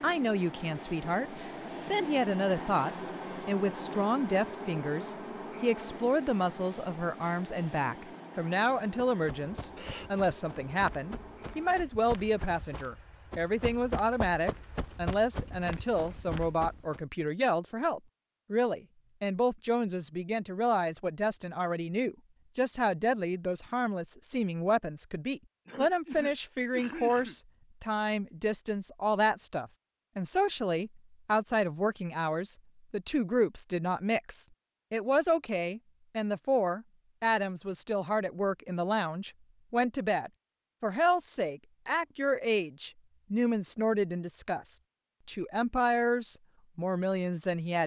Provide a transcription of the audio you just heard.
I know you can, sweetheart. Then he had another thought, and with strong, deft fingers, he explored the muscles of her arms and back. From now until emergence, unless something happened, he might as well be a passenger. Everything was automatic, unless and until some robot or computer yelled for help. Really, and both Joneses began to realize what Destin already knew, just how deadly those harmless-seeming weapons could be. Let him finish figuring course, time, distance, all that stuff. And socially, outside of working hours, the two groups did not mix. It was okay, and the four, Adams was still hard at work in the lounge, went to bed. For hell's sake, act your age, Newman snorted in disgust. 2 empires, more millions than he had